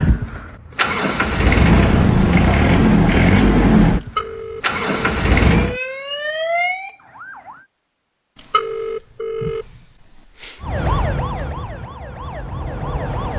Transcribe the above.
(no speech)